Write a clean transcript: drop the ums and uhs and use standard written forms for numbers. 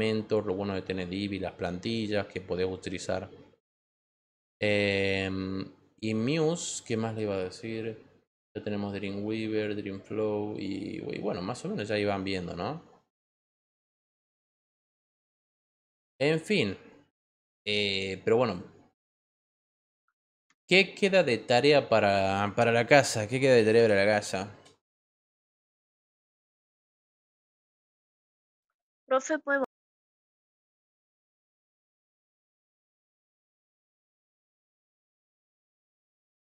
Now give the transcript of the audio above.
Lo bueno de tener Divi, las plantillas que podés utilizar. Y Muse, ¿qué más le iba a decir? Ya tenemos Dreamweaver, Dreamflow y bueno, más o menos ya iban viendo, ¿no? En fin. Pero bueno. ¿Qué queda de tarea para la casa? ¿Qué queda de tarea para la casa? Profe, ¿puedo?